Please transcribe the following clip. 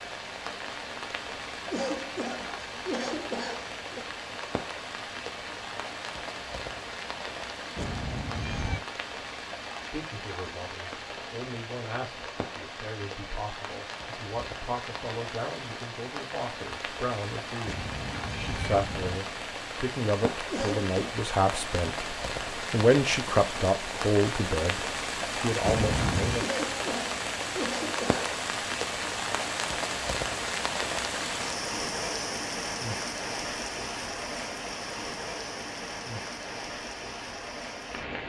Speaking to her mother, only one aspect of the affair would be possible. If you want to talk a fellow down, you can go to the boxer, brown or green. She sat there, thinking of it till the night was half spent, and when she crept up cold to bed, she had almost made it.